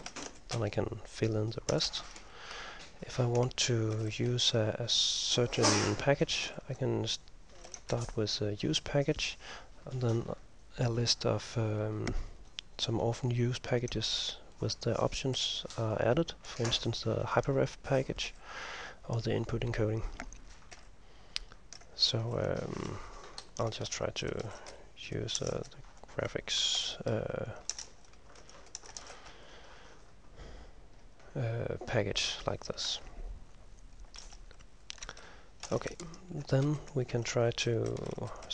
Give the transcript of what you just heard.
then I can fill in the rest. If I want to use a certain package, I can start with a use package, and then a list of some often used packages with the options are added. For instance, the hyperref package or the input encoding. So I'll just try to use the graphics package like this. Okay, then we can try to